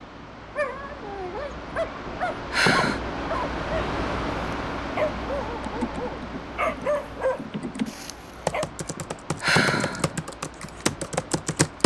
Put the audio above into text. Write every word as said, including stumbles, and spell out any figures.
(no speech)